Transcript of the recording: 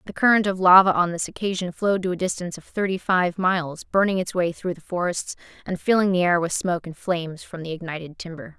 The current of lava on this occasion flowed to a distance of 35 miles, burning its way through the forests and filling the air with smoke and flames from the ignited timber.